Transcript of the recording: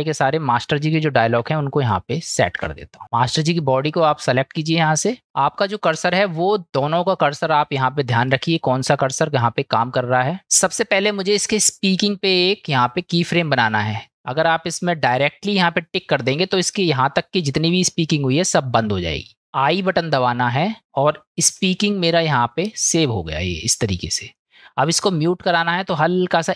के सारे मास्टर जी के जो डायलॉग हैं उनको यहाँ पे सेट कर देता हूँ। मास्टर जी की बॉडी को आप सेलेक्ट कीजिए यहाँ से। आपका जो कर्सर है वो दोनों का कर्सर आप यहाँ पे ध्यान रखिए कौन सा कर्सर यहाँ पे काम कर रहा है। सबसे पहले मुझे इसके स्पीकिंग पे एक यहाँ पे की फ्रेम बनाना है। अगर आप इसमें डायरेक्टली यहाँ पे टिक कर देंगे तो इसके यहाँ तक की जितनी भी स्पीकिंग हुई है सब बंद हो जाएगी। आई बटन दबाना है और स्पीकिंग मेरा यहाँ पे सेव हो गया ये इस तरीके से। अब इसको म्यूट कराना है तो हल्का सा